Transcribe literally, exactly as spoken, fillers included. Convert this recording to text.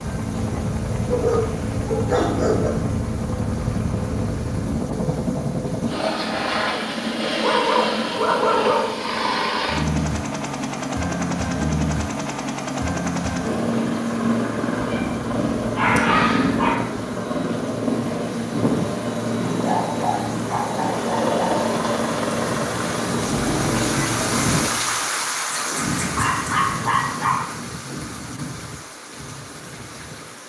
(no speech)